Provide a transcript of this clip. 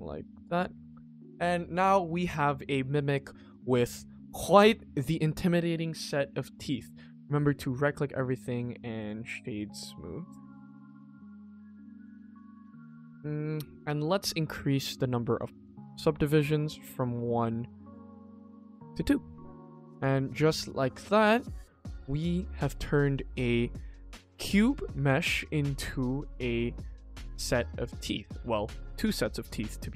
like that. And now we have a mimic with quite the intimidating set of teeth. Remember to right-click everything and shade smooth. And let's increase the number of subdivisions from 1 to 2. And just like that, we have turned a cube mesh into a set of teeth. Well, 2 sets of teeth to be